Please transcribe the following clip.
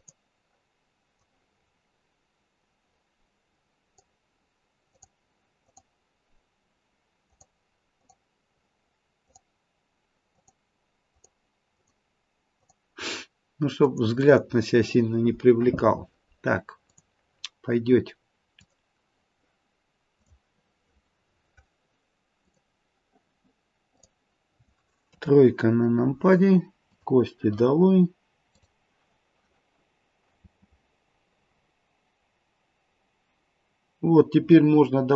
Ну, чтобы взгляд на себя сильно не привлекал. Так, пойдете. Тройка на нампаде. Кости долой. Вот теперь можно добавить.